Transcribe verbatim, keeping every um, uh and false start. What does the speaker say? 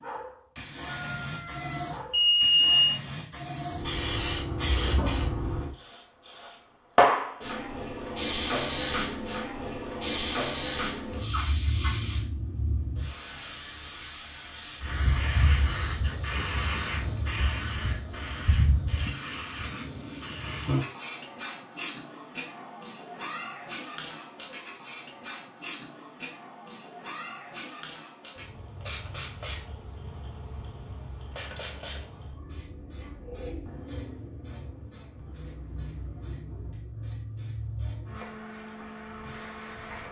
(no speech)